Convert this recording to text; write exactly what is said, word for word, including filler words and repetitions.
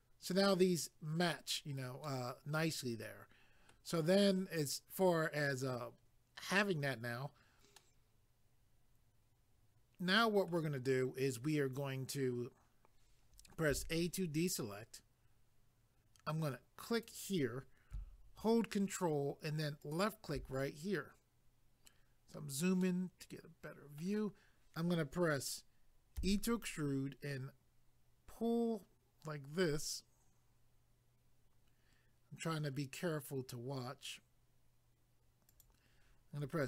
So now these match, you know, uh, nicely there. So then as far as uh, having that now, now what we're going to do is we are going to press A to deselect. I'm going to click here, hold control, and then left click right here. So I'm zooming to get a better view. I'm going to press E to extrude and pull like this. I'm trying to be careful to watch. I'm going to press